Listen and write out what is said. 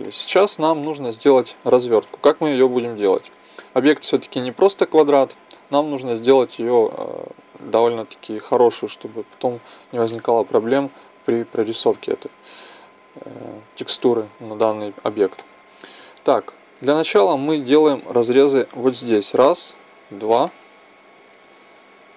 Сейчас нам нужно сделать развертку. Как мы ее будем делать? Объект все-таки не просто квадрат, нам нужно сделать ее довольно-таки хорошую, чтобы потом не возникало проблем при прорисовке этой текстуры на данный объект. Так, для начала мы делаем разрезы вот здесь. 1, 2.